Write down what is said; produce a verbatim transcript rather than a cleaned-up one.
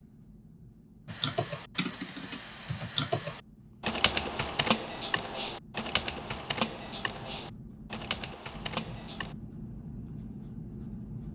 (no speech)